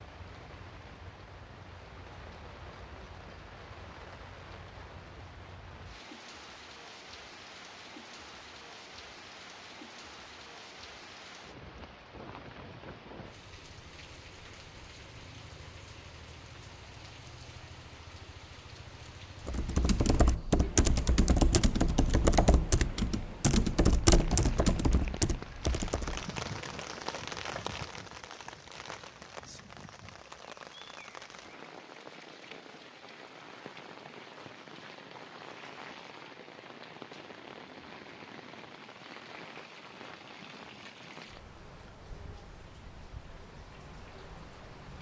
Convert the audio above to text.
(no speech)